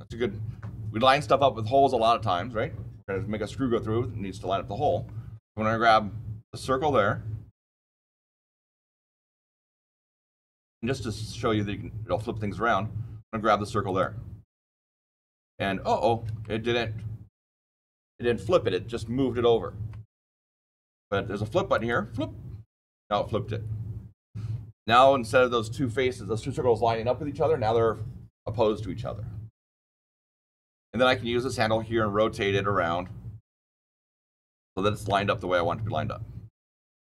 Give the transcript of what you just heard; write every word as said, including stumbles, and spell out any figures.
That's a good, we line stuff up with holes a lot of times, right? To make a screw go through, it needs to line up the hole. I'm going to grab the circle there. And just to show you that you can, it'll flip things around, I'm going to grab the circle there. And uh-oh, it didn't, it didn't flip it, it just moved it over. But there's a flip button here, flip. Now it flipped it. Now instead of those two faces, those two circles lining up with each other, now they're opposed to each other. And then I can use this handle here and rotate it around so that it's lined up the way I want it to be lined up.